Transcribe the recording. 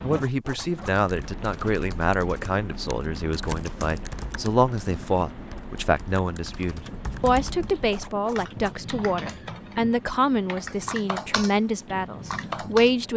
However, he perceived now that it did not greatly matter what kind of soldiers he was going to fight, so long as they fought, which fact no one disputed. Boys took to baseball like ducks to water, and the Common was the scene of tremendous battles, waged